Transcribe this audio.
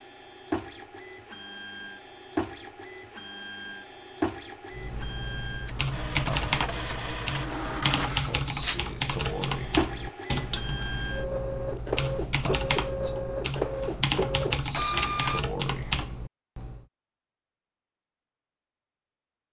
Depository.